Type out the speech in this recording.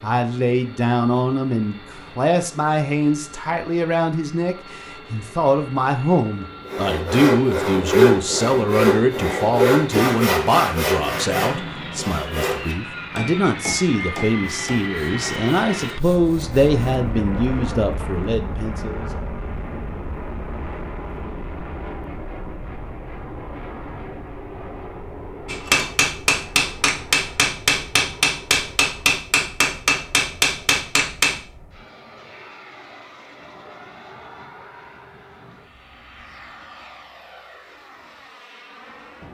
I laid down on him and clasped my hands tightly around his neck and thought of my home. I'd do if there's no cellar under it to fall into when the bottom drops out, smiled Mr. Beef. I did not see the famous sealers, and I suppose they had been used up for lead pencils.